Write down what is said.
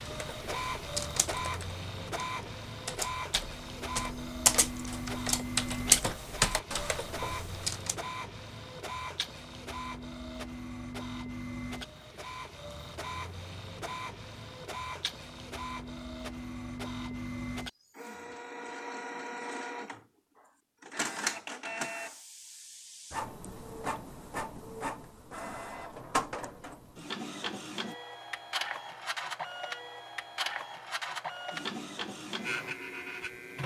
(no speech)